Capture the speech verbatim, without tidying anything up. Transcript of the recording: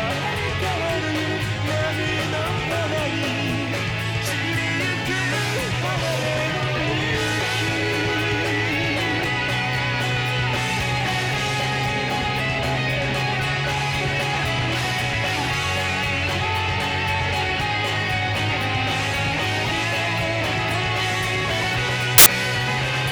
(no speech)